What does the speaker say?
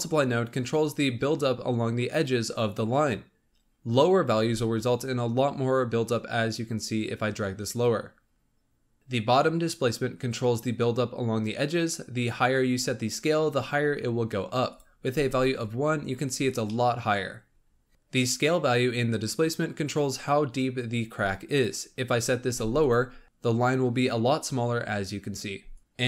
supply node controls the buildup along the edges of the line. Lower values will result in a lot more buildup, as you can see if I drag this lower. The bottom displacement controls the buildup along the edges. The higher you set the scale, the higher it will go up. With a value of 1, you can see it's a lot higher. The scale value in the displacement controls how deep the crack is. If I set this lower, the line will be a lot smaller, as you can see.